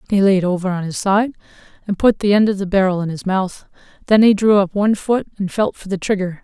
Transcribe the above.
He laid over on his side and put the end of the barrel in his mouth. Then he drew up one foot and felt for the trigger.